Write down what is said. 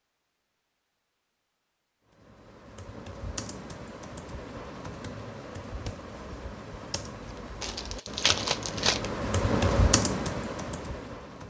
(no speech)